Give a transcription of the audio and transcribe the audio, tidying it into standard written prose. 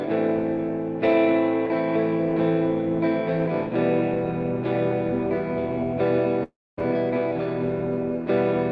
(no speech)